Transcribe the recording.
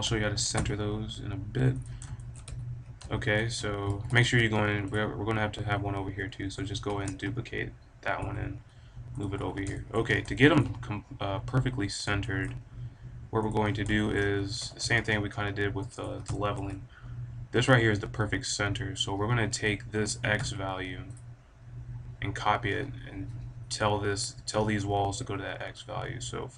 I'll show you how to center those in a bit. Okay, so make sure you go in. We're going to have one over here too, so just go and duplicate that one and move it over here. Okay, to get them perfectly centered, what we're going to do is the same thing we kind of did with the leveling. This right here is the perfect center, so we're going to take this X value and copy it and tell these walls to go to that X value. So